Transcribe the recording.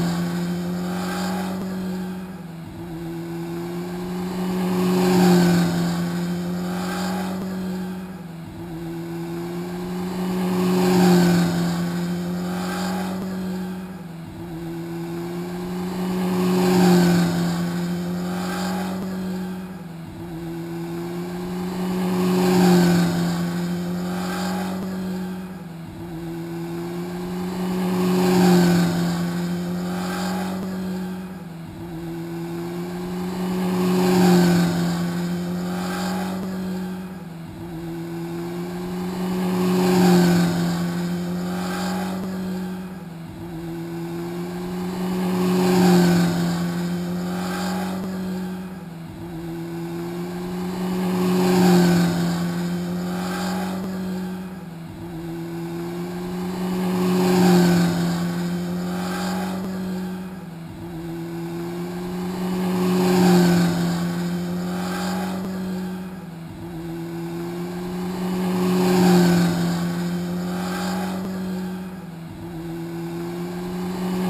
(no speech)